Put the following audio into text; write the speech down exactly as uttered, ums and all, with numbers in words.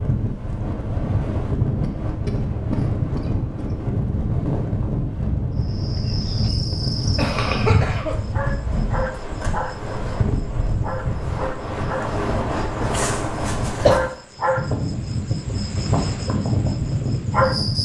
(no speech)